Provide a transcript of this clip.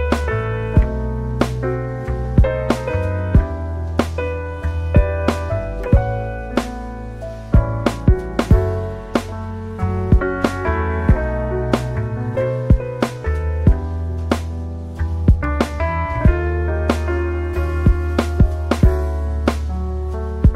(no speech)